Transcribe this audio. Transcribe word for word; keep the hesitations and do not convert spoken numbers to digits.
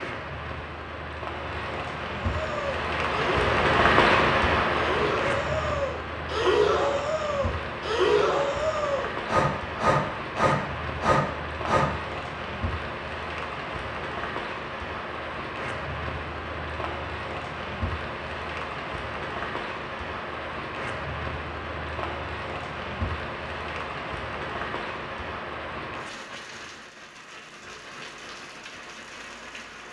(no speech)